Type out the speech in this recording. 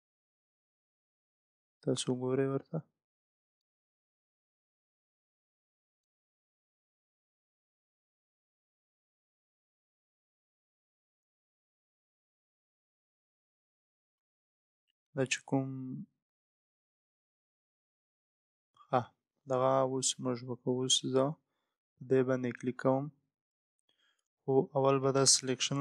Langsung ګورئ ورته. دا چې کوم دغه اوس موږ به کوو، اوس زه په دې باندې کلیک کوم، خو اول به دا سلیکشن